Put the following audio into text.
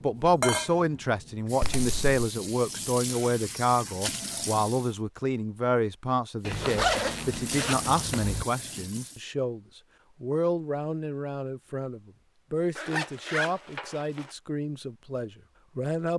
But Bob was so interested in watching the sailors at work stowing away the cargo while others were cleaning various parts of the ship that he did not ask many questions. Shoulders whirled round and round in front of him, burst into sharp, excited screams of pleasure, ran up